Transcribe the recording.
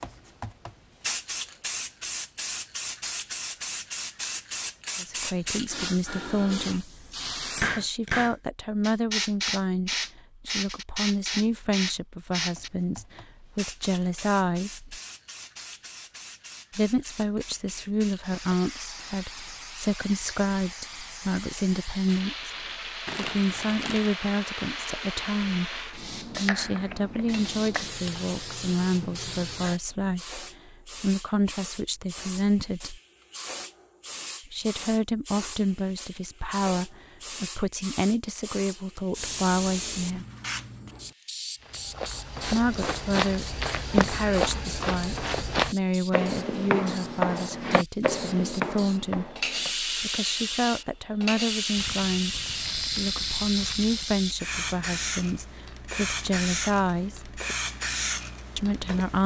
His acquaintance with Mr. Thornton, as she felt that her mother was inclined to look upon this new friendship of her husband's with jealous eyes. The limits by which this rule of her aunt's had circumscribed Margaret's independence had been silently rebelled against at the time, and she had doubly enjoyed the free walks and rambles of her forest life, from the contrast which they presented. She had heard him often boast of his power of putting any disagreeable thought far away from him. Margaret rather encouraged this light, merry way of viewing her father's acquaintance with Mr. Thornton, because she felt that her mother was inclined to look upon this new friendship of her husband's with jealous eyes, and her